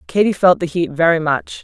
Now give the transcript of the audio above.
Katie felt the heat very much.